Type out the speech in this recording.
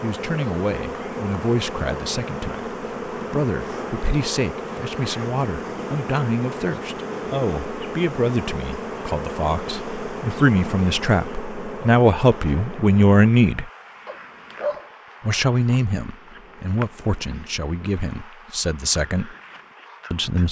He was turning away, when a voice cried the second time, "Brother, for pity's sake, fetch me some water. I'm dying of thirst." "Oh, be a brother to me," called the fox, "and free me from this trap, and I will help you when you are in need." "What shall we name him, and what fortune shall we give him?" said the second.